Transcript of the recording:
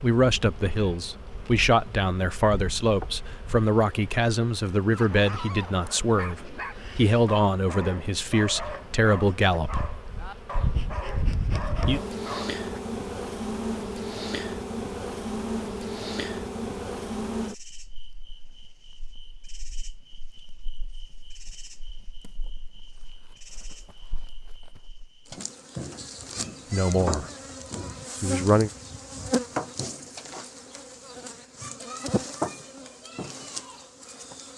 We rushed up the hills. We shot down their farther slopes. From the rocky chasms of the riverbed he did not swerve. He held on over them, his fierce, terrible gallop. No more. He was running.